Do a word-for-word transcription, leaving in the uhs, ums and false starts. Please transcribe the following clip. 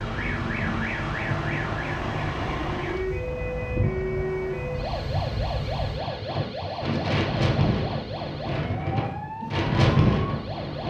(no speech)